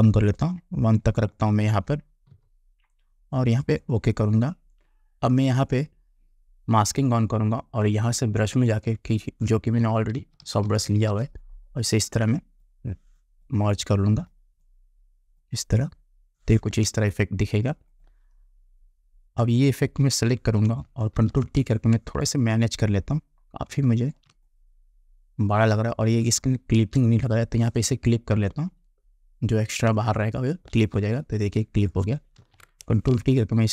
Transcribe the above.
ख़त्म कर लेता हूँ, 1 तक रखता हूँ मैं यहाँ पर और यहाँ पे ओके करूँगा। अब मैं यहाँ पे मास्किंग ऑन करूँगा और यहाँ से ब्रश में जाके जो कि मैंने ऑलरेडी सॉफ्ट ब्रश लिया हुआ है और इसे इस तरह मैं मर्ज कर लूँगा इस तरह, तो कुछ इस तरह इफेक्ट दिखेगा। अब ये इफेक्ट मैं सेलेक्ट करूँगा और Ctrl+T करके मैं थोड़ा सा मैनेज कर लेता हूँ। काफ़ी मुझे बड़ा लग रहा है और ये इसके क्लिपिंग नहीं लग रहा है, तो यहाँ पे इसे क्लिप कर लेता हूँ। जो एक्स्ट्रा बाहर रहेगा वो क्लिप हो जाएगा। तो देखिए क्लिप हो गया। Ctrl+T करके मैं